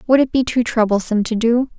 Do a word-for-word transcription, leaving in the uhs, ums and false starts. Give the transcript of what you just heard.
Would it be too troublesome to do?